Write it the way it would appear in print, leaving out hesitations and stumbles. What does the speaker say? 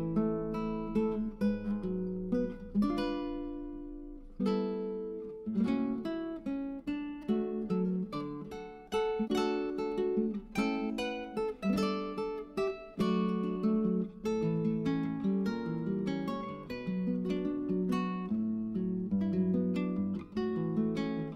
(no speech)